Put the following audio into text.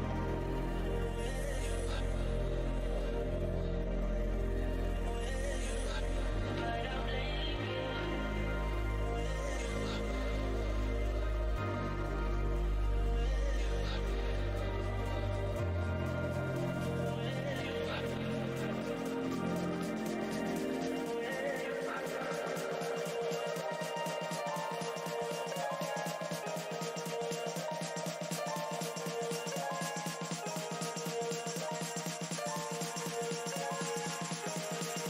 (no speech)